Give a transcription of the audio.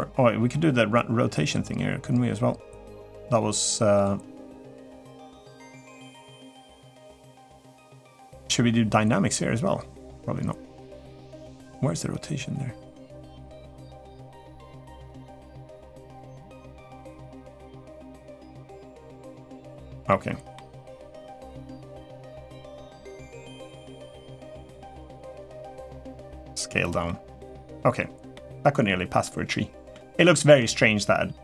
Oh, we could do that rotation thing here, couldn't we, as well? That was... Should we do dynamics here as well? Probably not. Where's the rotation there? Okay. Scale down. Okay. That could nearly pass for a tree. It looks very strange that